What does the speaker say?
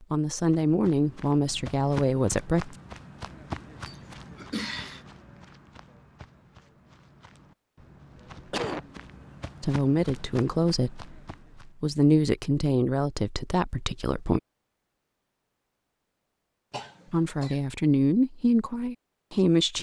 On the Sunday morning, while Mr. Galloway was at breakfast, omitted to enclose it, was the news it contained relative to that particular point. On Friday afternoon, he inquired, Hamish